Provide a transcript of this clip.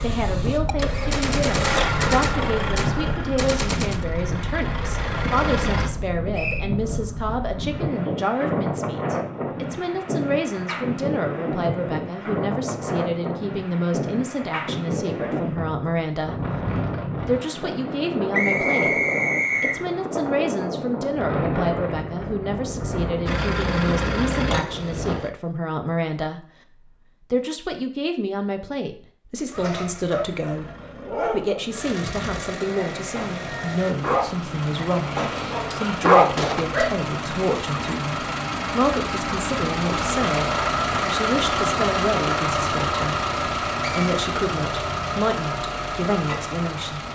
They had a real Thanksgiving dinner. The doctor gave them sweet potatoes and cranberries and turnips. Father sent a spare rib, and Mrs. Cobb a chicken and a jar of mincemeat. "It's my nuts and raisins from dinner," replied Rebecca, who never succeeded in keeping the most innocent action a secret from her Aunt Miranda. "They're just what you gave me on my plate." "It's my nuts and raisins from dinner," replied Rebecca, who never succeeded in keeping the most innocent action a secret from her Aunt Miranda. "They're just what you gave me on my plate." Mrs. Thornton stood up to go, but yet she seemed to have something more to say. Knowing that something was wrong, some dread would be a terrible torture to her. Margaret was considering what to say. She wished to spare Ray Mrs. Thornton, and yet she could not, might not, give any explanation.